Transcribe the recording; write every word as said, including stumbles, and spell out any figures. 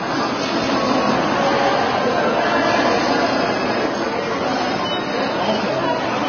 (no speech)